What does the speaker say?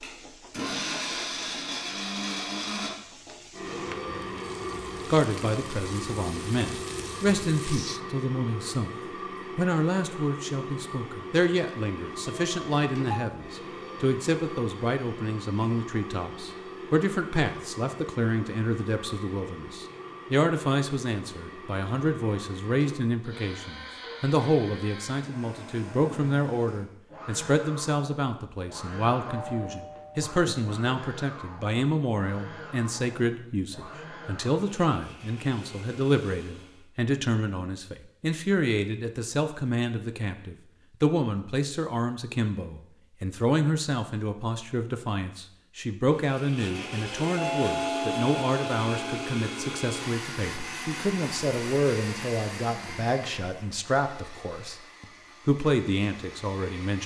guarded by the presence of armed men. Rest in peace till the morning sun, when our last words shall be spoken. There yet lingered sufficient light in the heavens to exhibit those bright openings among the treetops, where different paths left the clearing to enter the depths of the wilderness. The artifice was answered by 100 voices raised in imprecations, and the whole of the excited multitude broke from their order and spread themselves about the place in wild confusion. His person was now protected by immemorial and sacred usage, until the tribe and council had deliberated and determined on his fate. Infuriated at the self-command of the captive, the woman placed her arms akimbo, and throwing herself into a posture of defiance, she broke out anew in a torrent of words that no art of ours could commit successfully to paper. You couldn't have said a word until I got the bag shut and strapped, of course. Who played the antics already mentioned.